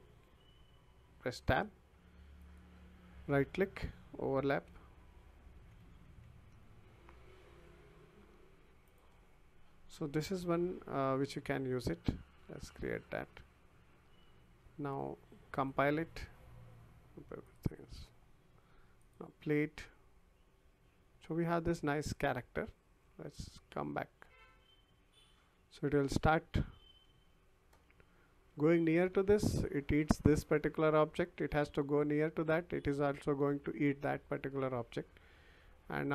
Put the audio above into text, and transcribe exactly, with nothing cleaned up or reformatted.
press tab, right click, overlap, so this is one uh, which you can use it. Let's create that. Now compile it, now play it. So we have this nice character. Let's come back. So it will start going near to this. It eats this particular object. It has to go near to that. It is also going to eat that particular object. And